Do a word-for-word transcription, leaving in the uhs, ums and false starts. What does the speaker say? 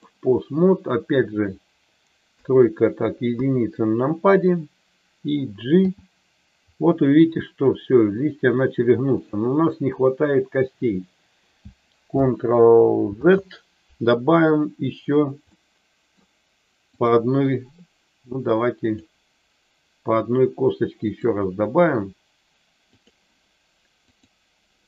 постмод. Опять же, тройка так, единица на нампаде. И G. Вот вы видите, что все, листья начали гнуться. Но у нас не хватает костей. контрол зет. Добавим еще по одной. Ну давайте по одной косточке еще раз добавим.